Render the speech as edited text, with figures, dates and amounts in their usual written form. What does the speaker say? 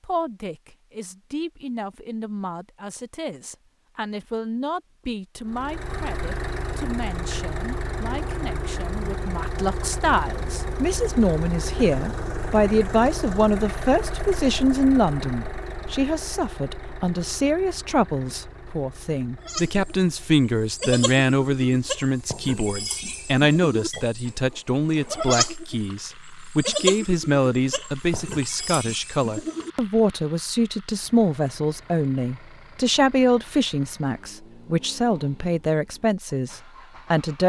Poor Dick is deep enough in the mud as it is, and it will not be to my credit to mention my connection with Matlock Styles. Mrs. Norman is here by the advice of one of the first physicians in London. She has suffered under serious troubles, poor thing. The captain's fingers then ran over the instrument's keyboards, and I noticed that he touched only its black keys, which gave his melodies a basically Scottish colour. The water was suited to small vessels only, to shabby old fishing smacks, which seldom paid their expenses, and to